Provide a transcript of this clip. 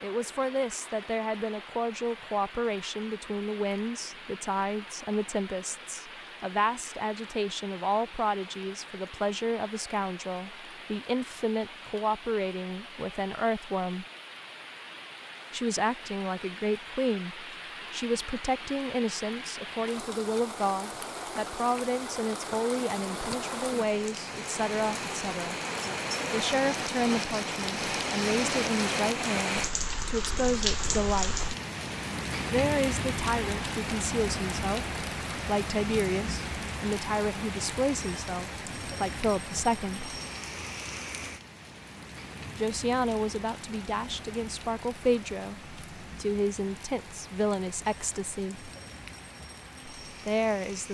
It was for this that there had been a cordial cooperation between the winds, the tides, and the tempests, a vast agitation of all prodigies for the pleasure of a scoundrel, the infinite cooperating with an earthworm. She was acting like a great queen. She was protecting innocence according to the will of God, that providence in its holy and impenetrable ways, etc., etc. The sheriff turned the parchment and raised it in his right hand to expose it to the light. There is the tyrant who conceals himself, like Tiberius, and the tyrant who displays himself, like Philip II. Josiana was about to be dashed against Barkilphedro, to his intense villainous ecstasy. There is the